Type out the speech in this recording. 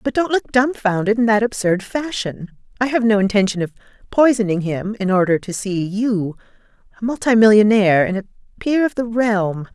But don't look dumbfounded in that absurd fashion. I have no intention of poisoning him in order to see you, a multimillionaire and a peer of the realm,